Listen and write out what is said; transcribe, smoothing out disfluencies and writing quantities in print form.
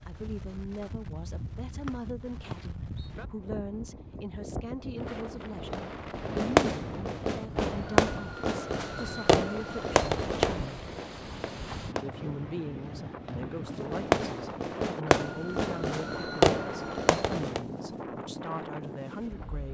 I believe there never was a better mother than Caddy, who learns, in her scanty intervals of leisure, the meaning of careful and dumb acts to soften the affliction of her child. Live human beings, and their ghostly likenesses, another whole family of Pickwickians, onions, which start out of their 100 graves